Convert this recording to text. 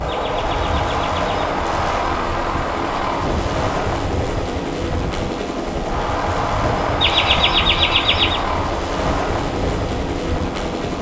(no speech)